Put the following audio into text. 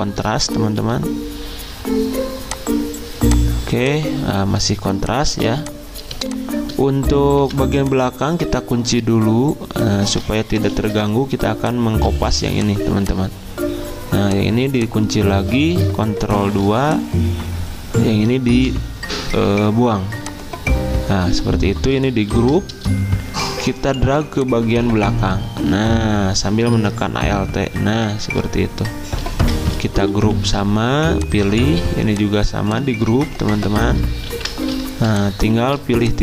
kontras teman-teman. Oke, masih kontras ya. Untuk bagian belakang kita kunci dulu supaya tidak terganggu. Kita akan mengkopas yang ini teman-teman. Nah, yang ini dikunci lagi, Ctrl 2, yang ini dibuang. Nah, seperti itu. Ini di grup, kita drag ke bagian belakang. Nah, sambil menekan Alt. Nah, seperti itu. Kita grup sama, pilih. Ini juga sama di grup teman-teman. Nah, tinggal pilih